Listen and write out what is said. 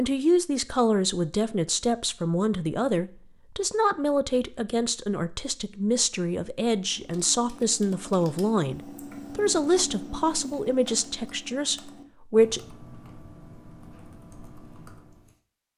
and to use these colors with definite steps from one to the other does not militate against an artistic mystery of edge and softness in the flow of line. There is a list of possible images textures which